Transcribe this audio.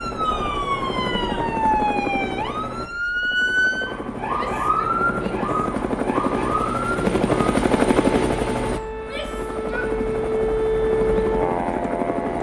(no speech)